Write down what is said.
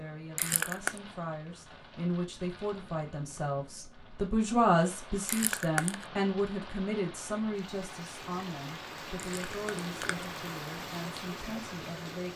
area of the Augustan friars, in which they fortified themselves. The bourgeois besieged them and would have committed summary justice on them, but the authorities interfered, and some 20 of the lay